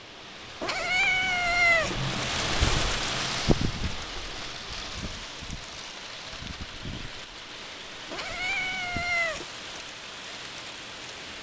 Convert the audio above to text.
(no speech)